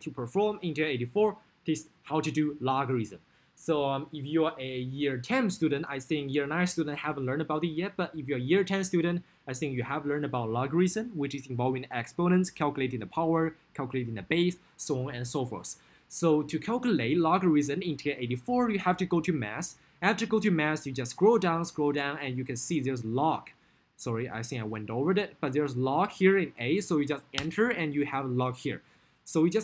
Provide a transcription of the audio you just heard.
to perform integer 84, this is how to do logarithm. So if you're a year 10 student, I think year 9 student haven't learned about it yet, but if you're a year 10 student, I think you have learned about logarithm, which is involving exponents, calculating the power, calculating the base, so on and so forth. So to calculate logarithm integer 84, you have to go to math. After go to math, you just scroll down, and you can see there's log. Sorry, I think I went over that, but there's log here in A, so you just enter and you have log here. So we just